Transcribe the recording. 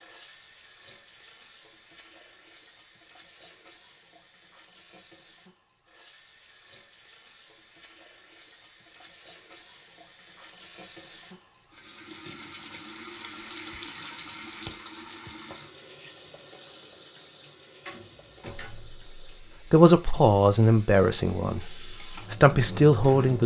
There was a pause, an embarrassing one. Stumpy still holding